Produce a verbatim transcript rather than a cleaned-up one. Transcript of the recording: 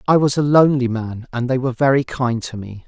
I was a lonely man, and they were very kind to me.